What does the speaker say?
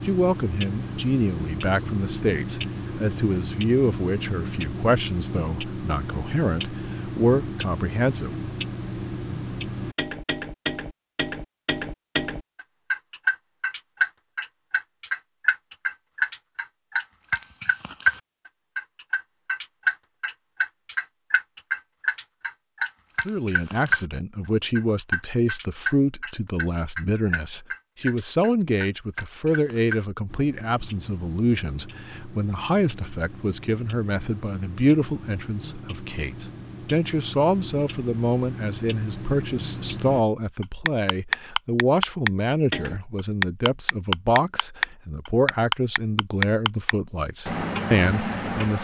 She welcomed him genially back from the States, as to his view of which her few questions, though not coherent, were comprehensive. Clearly an accident of which he was to taste the fruit to the last bitterness. She was so engaged with the further aid of a complete absence of allusions when the highest effect was given her method by the beautiful entrance of Kate. Densher saw himself for the moment as in his purchased stall at the play the watchful manager was in the depths of a box and the poor actress in the glare of the footlights, and, when the